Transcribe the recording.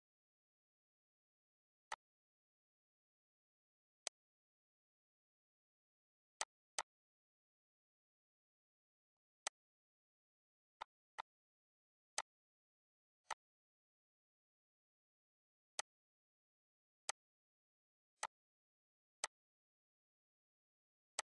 (no speech)